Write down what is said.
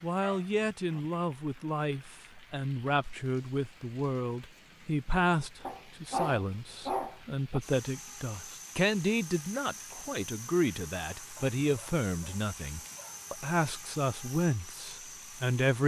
While yet in love with life and raptured with the world, he passed to silence and pathetic dust. Candide did not quite agree to that, but he affirmed nothing. Asks us whence, and every